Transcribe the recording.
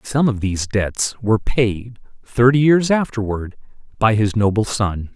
Some of these debts were paid 30 years afterward by his noble son.